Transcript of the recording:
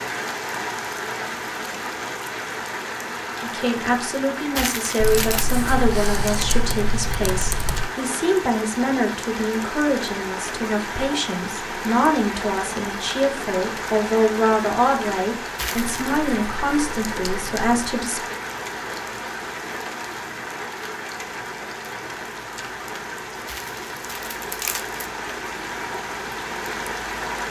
became absolutely necessary that some other one of us should take his place. He seemed by his manner to be encouraging us to have patience, nodding to us in a cheerful, although rather odd way, and smiling constantly so as to